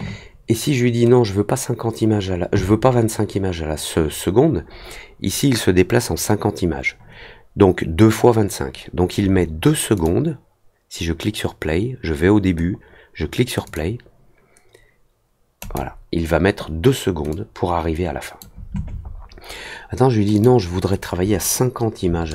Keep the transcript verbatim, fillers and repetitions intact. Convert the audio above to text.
Et si je lui dis non, je veux pas cinquante images à la, je veux pas vingt-cinq images à la seconde, ici il se déplace en cinquante images. Donc deux fois vingt-cinq. Donc il met deux secondes. Si je clique sur play, je vais au début, je clique sur play. Voilà, il va mettre deux secondes pour arriver à la fin. Attends, je lui dis non, je voudrais travailler à cinquante images.